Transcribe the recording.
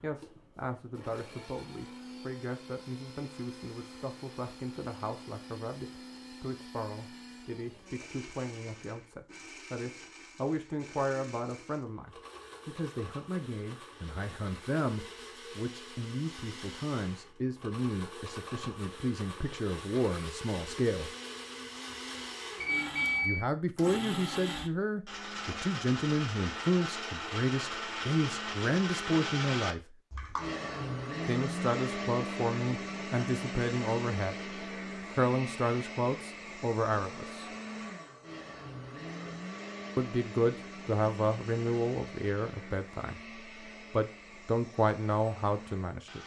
Yes, answered the barrister boldly, for he guessed that Mrs. Bensusan would scuffle back into the house like a rabbit to its burrow, did he speak too plainly at the outset. That is, I wish to inquire about a friend of mine. Because they hunt my game, and I hunt them, which in these peaceful times is for me a sufficiently pleasing picture of war on a small scale. You have before you, he said to her, the two gentlemen who influenced the greatest, gayest, grandest portion of my life. Thin stratus cloud forming and dissipating overhead, curling stratus clouds over Erebus. Would be good to have a renewal of the air at bedtime, but don't quite know how to manage it.